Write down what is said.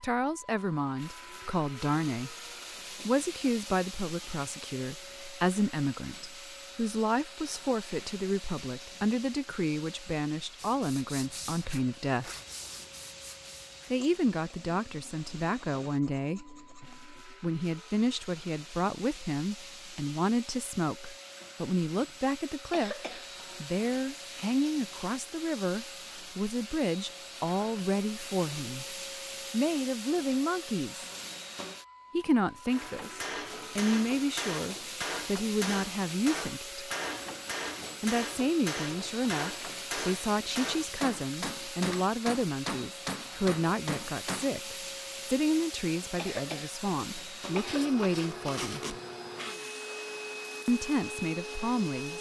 Charles Evrémonde, called Darnay, was accused by the public prosecutor as an emigrant, whose life was forfeit to the Republic under the decree which banished all emigrants on pain of death. They even got the doctor some tobacco one day, when he had finished what he had brought with him and wanted to smoke. But when he looked back at the cliff, there, hanging across the river, was a bridge all ready for him, made of living monkeys. He cannot think this, and you may be sure that he would not have you think it. And that same evening, sure enough, they saw Chi-Chi's cousin and a lot of other monkeys, who had not yet got sick, sitting in the trees by the edge of the swamp, looking and waiting for them. Some tents made of palm leaves